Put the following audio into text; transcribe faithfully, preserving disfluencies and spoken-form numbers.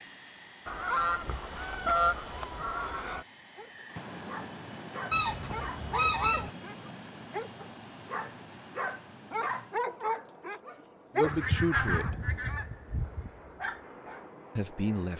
We'll be true to it. Have been left